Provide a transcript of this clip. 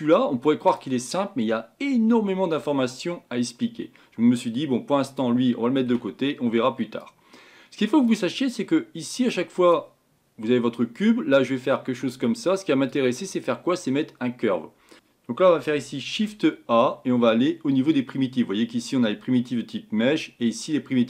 Celui-là, on pourrait croire qu'il est simple, mais il y a énormément d'informations à expliquer. Je me suis dit, bon, pour l'instant, lui, on va le mettre de côté, on verra plus tard. Ce qu'il faut que vous sachiez, c'est que ici, à chaque fois, vous avez votre cube. Là, je vais faire quelque chose comme ça. Ce qui va m'intéresser, c'est faire quoi? C'est mettre un curve. Donc là, on va faire ici Shift A et on va aller au niveau des primitives. Vous voyez qu'ici, on a les primitives de type Mesh et ici, les primitives